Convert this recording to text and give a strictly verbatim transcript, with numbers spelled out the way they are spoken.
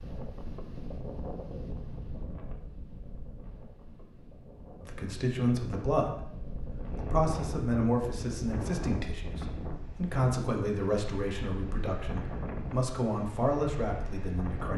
The constituents of the blood, the process of metamorphosis in existing tissues, and consequently the restoration or reproduction, must go on far less rapidly than in the carnivorous.